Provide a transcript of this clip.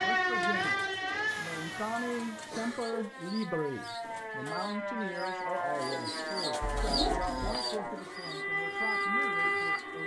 Montani Semper Liberi. The mountaineers are always free.